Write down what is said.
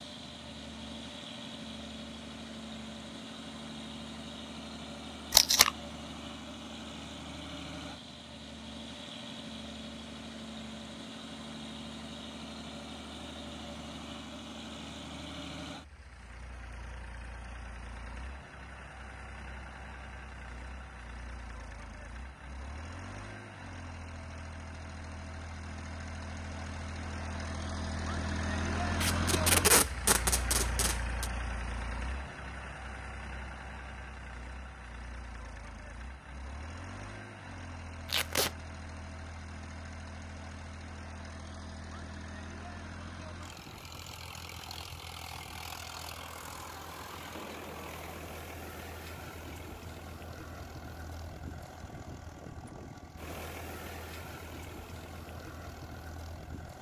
(no speech)